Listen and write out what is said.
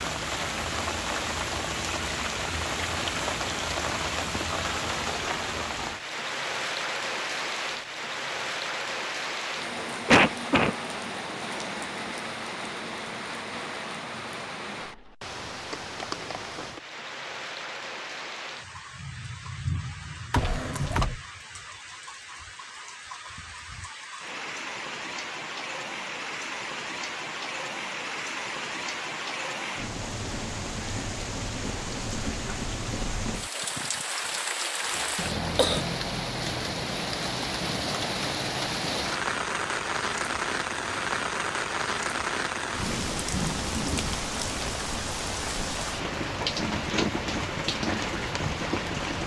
(no speech)